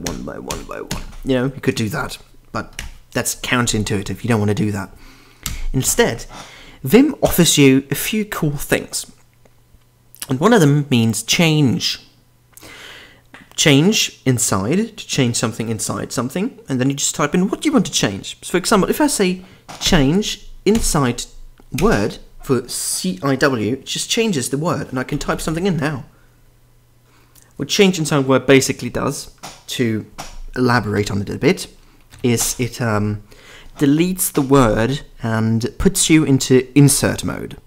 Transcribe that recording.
one by one by one. You know, you could do that, but that's counterintuitive. You don't want to do that. Instead, Vim offers you a few cool things. And one of them means change. Change inside, to change something inside something, and then you just type in what you want to change. So for example, if I say change inside word for CIW, it just changes the word, and I can type something in now. What change inside word basically does, to elaborate on it a bit, is it deletes the word and puts you into insert mode.